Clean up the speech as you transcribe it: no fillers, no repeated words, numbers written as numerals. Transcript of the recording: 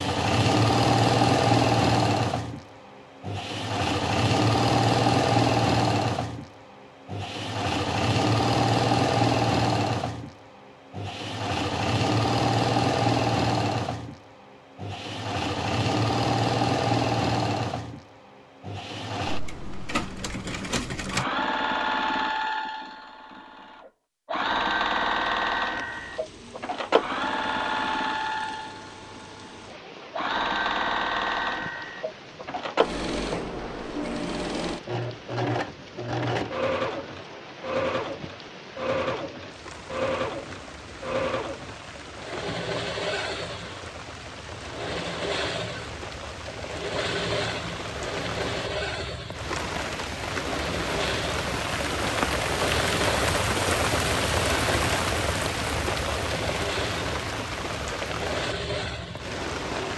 (no speech)